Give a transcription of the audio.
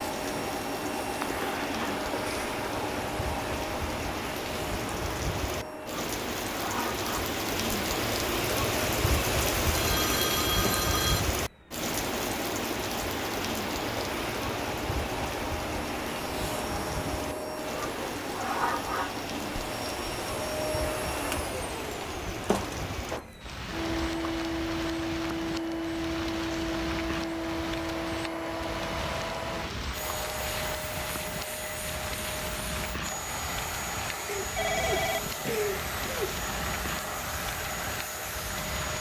(no speech)